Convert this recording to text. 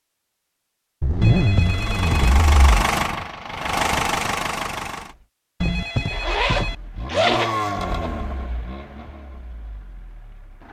(no speech)